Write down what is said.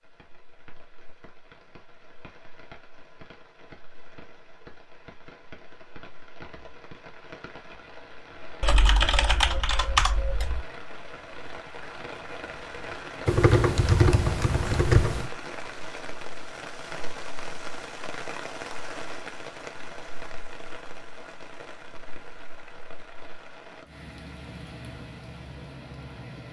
(no speech)